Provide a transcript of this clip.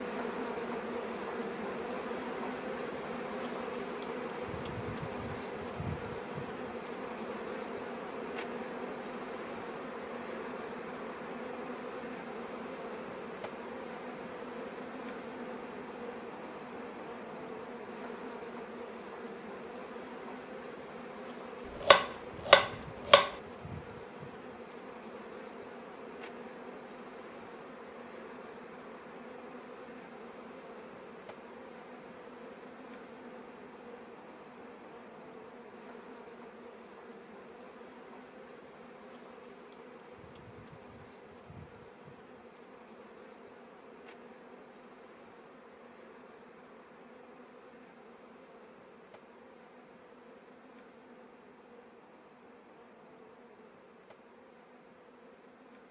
(no speech)